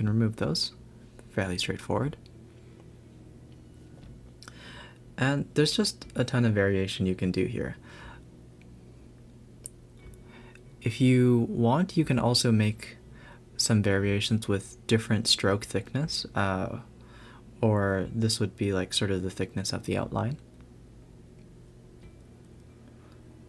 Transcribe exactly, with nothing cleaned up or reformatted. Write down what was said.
and remove those. Fairly straightforward. And there's just a ton of variation you can do here. If you want, you can also make some variations with different stroke thickness, uh, or this would be like sort of the thickness of the outline.